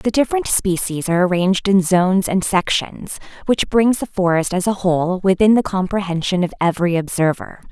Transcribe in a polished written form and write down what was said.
The different species are arranged in zones and sections, which brings the forest as a whole within the comprehension of every observer.